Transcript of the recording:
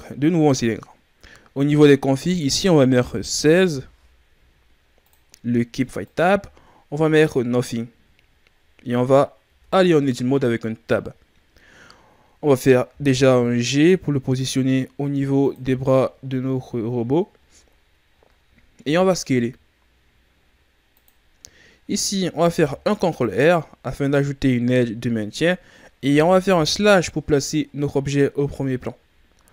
De nouveau en cylindre. Au niveau des configs, ici on va mettre 16. Le keep file tab. On va mettre nothing. Et on va aller en edit mode avec un tab. On va faire déjà un G pour le positionner au niveau des bras de notre robot. Et on va scaler. Ici, on va faire un CTRL R afin d'ajouter une edge de maintien. Et on va faire un slash pour placer notre objet au premier plan.